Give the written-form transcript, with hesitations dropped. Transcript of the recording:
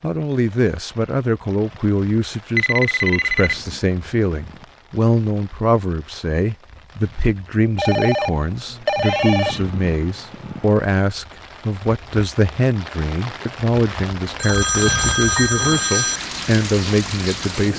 Not only this, but other colloquial usages also express the same feeling. Well-known proverbs say, "The pig dreams of acorns, the goose of maize," or ask, "Of what does the hen dream?" Acknowledging this characteristic is universal, and of making it the basis